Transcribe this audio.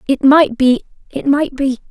It might be...